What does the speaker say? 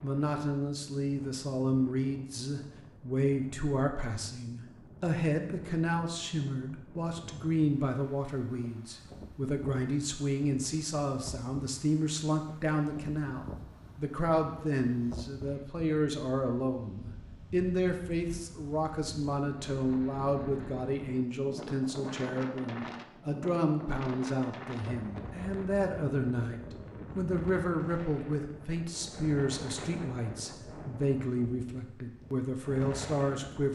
Monotonously the solemn reeds waved to our passing. Ahead the canal shimmered, washed green by the water weeds. With a grindy swing and seesaw of sound, the steamer slunk down the canal. The crowd thins, the players are alone. In their faith's raucous monotone, loud with gaudy angels, tinsel cherubim, a drum pounds out the hymn. And that other night, when the river rippled with faint spears of streetlights, vaguely reflected, where the frail stars quivered